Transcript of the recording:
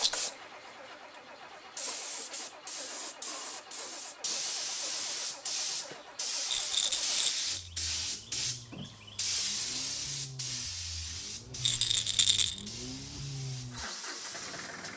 (no speech)